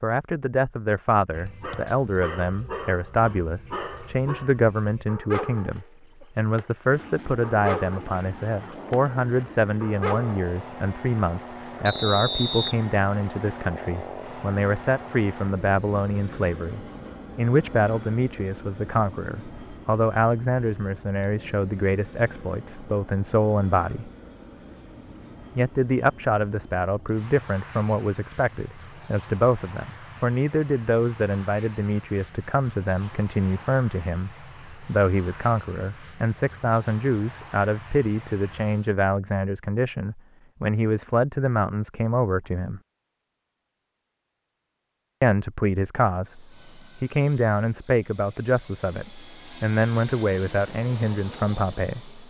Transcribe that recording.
For after the death of their father, the elder of them, Aristobulus, changed the government into a kingdom, and was the first that put a diadem upon his head. 471 years and 3 months after our people came down into this country, when they were set free from the Babylonian slavery, in which battle Demetrius was the conqueror, although Alexander's mercenaries showed the greatest exploits, both in soul and body. Yet did the upshot of this battle prove different from what was expected, as to both of them. For neither did those that invited Demetrius to come to them continue firm to him, though he was conqueror, and 6,000 Jews, out of pity to the change of Alexander's condition, when he was fled to the mountains, came over to him. Again to plead his cause, he came down and spake about the justice of it, and then went away without any hindrance from Pompey.